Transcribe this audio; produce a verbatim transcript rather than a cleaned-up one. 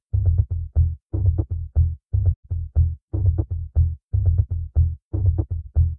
(no speech)